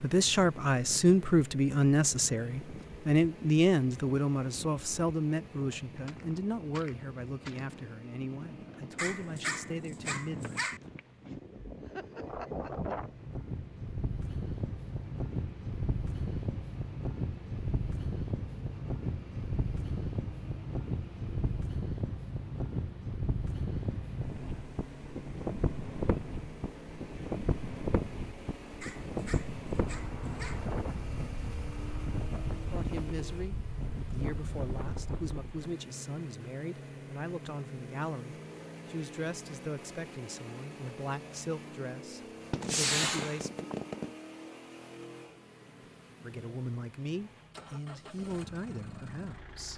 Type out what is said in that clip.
But this sharp eye soon proved to be unnecessary, and in the end the widow Morozov seldom met Grushenka and did not worry her by looking after her in any way. I told him I should stay there till midnight. Misery. The year before last, Kuzma Kuzmich's son was married, and I looked on from the gallery. She was dressed as though expecting someone, in a black silk dress, with a dainty lace. Forget a woman like me, and he won't either, perhaps.